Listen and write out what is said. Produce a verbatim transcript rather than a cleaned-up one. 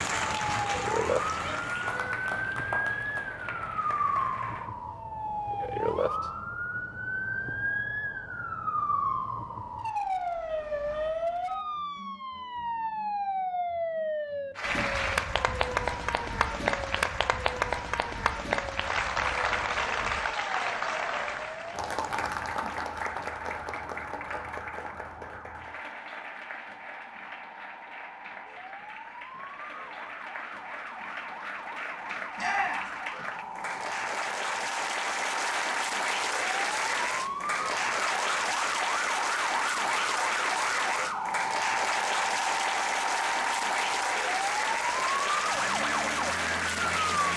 Your left. Yeah, your left.